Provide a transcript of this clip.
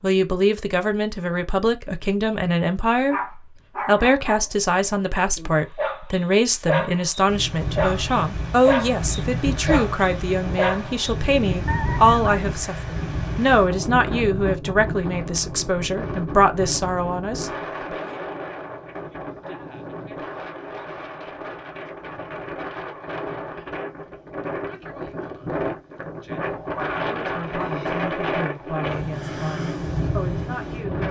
Will you believe the government of a republic, a kingdom, and an empire? Albert cast his eyes on the passport, then raised them in astonishment to Beauchamp. Oh yes, if it be true, cried the young man, he shall pay me all I have suffered. No, it is not you who have directly made this exposure and brought this sorrow on us.